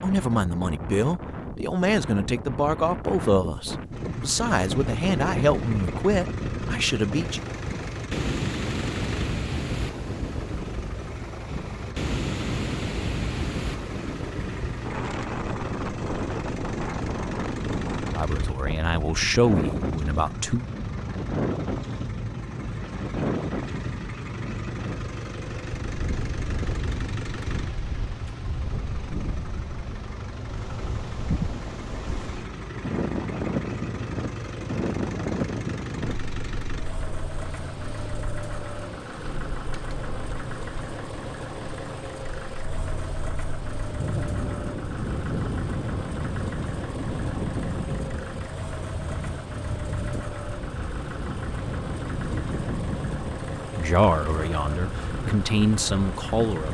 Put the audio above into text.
Oh, never mind the money, Bill. The old man's gonna take the bark off both of us. Besides, with the hand I helped when you quit, I should have beat you. Laboratory, and I will show you in about 2. Jar over yonder contains some cholera